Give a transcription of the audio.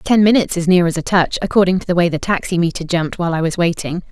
10 minutes is near as a touch, according to the way the taxi meter jumped while I was waiting.